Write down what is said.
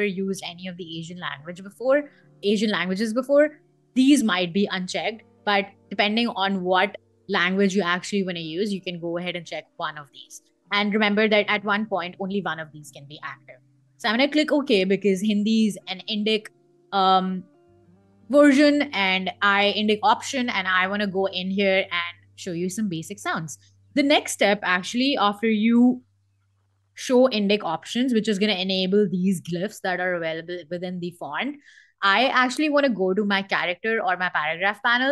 used any of the Asian languages before, these might be unchecked, but depending on what language you actually want to use, you can go ahead and check one of these. And remember that at one point, only one of these can be active. So I'm going to click OK because Hindi is an Indic version and Indic option, and I want to go in here and show you some basic sounds. The next step actually, after you show Indic options, which is going to enable these glyphs that are available within the font, I actually want to go to my character or my paragraph panel